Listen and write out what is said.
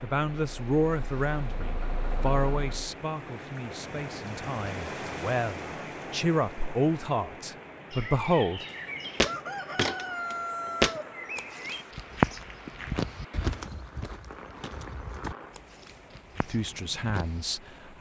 The boundless roareth around me, far away sparkleth me space and time. Well, cheer up, old heart, but behold, Thustra's hands